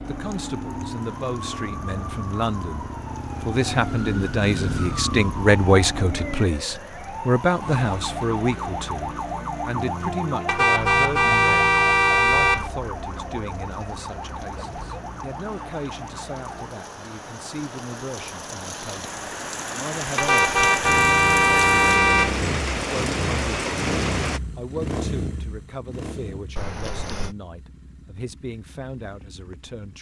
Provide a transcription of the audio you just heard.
The constables and the Bow Street men from London, for this happened in the days of the extinct red waistcoated police, were about the house for a week or two, and did pretty much what I have heard and read authorities doing in other such cases. He had no occasion to say after that he conceived an aversion for my case. Neither had I woke too to recover the fear which I had lost in the night of his being found out as a returned